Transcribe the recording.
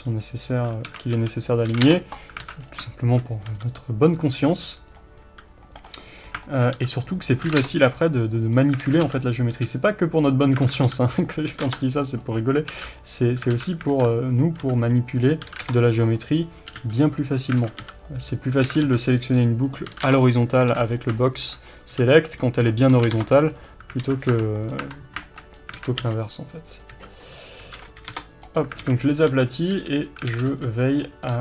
qu'il est nécessaire d'aligner, tout simplement pour notre bonne conscience. Et surtout que c'est plus facile après de manipuler en fait la géométrie. C'est pas que pour notre bonne conscience, hein, quand je dis ça c'est pour rigoler, c'est aussi pour nous, pour manipuler de la géométrie bien plus facilement. C'est plus facile de sélectionner une boucle à l'horizontale avec le box select quand elle est bien horizontale, plutôt que l'inverse en fait. Hop, donc je les aplatis et je veille à